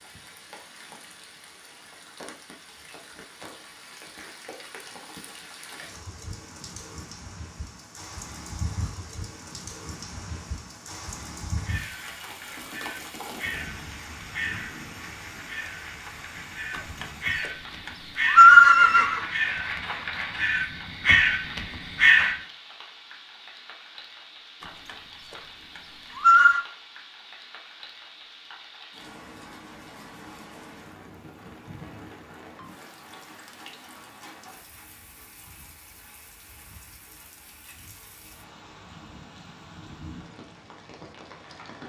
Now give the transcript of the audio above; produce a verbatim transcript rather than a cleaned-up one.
(no speech)